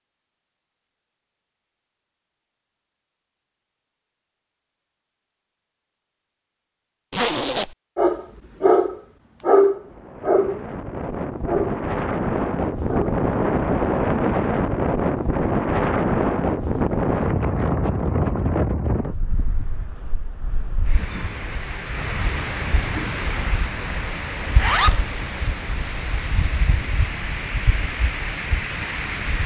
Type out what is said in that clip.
(no speech)